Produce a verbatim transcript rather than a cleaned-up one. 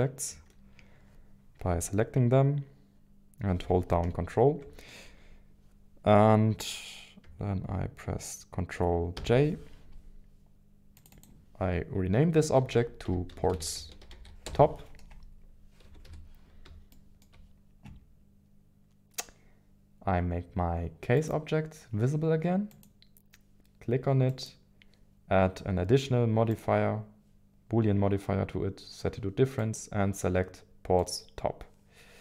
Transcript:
objects by selecting them and hold down Control. And then I press Control J. I rename this object to ports top. I make my case object visible again. Click on it, add an additional modifier, Boolean modifier to it, set it to difference, and select ports top.